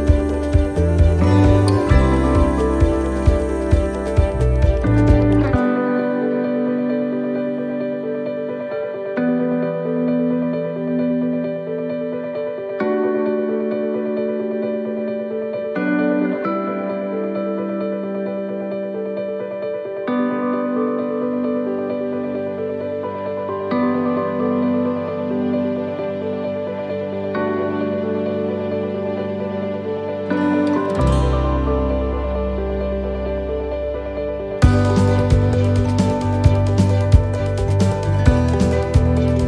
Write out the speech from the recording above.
(no speech)